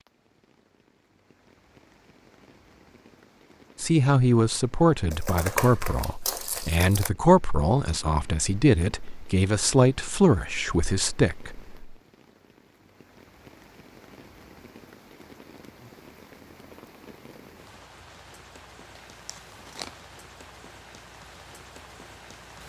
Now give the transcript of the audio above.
See how he was supported by the corporal, and the corporal, as oft as he did it, gave a slight flourish with his stick.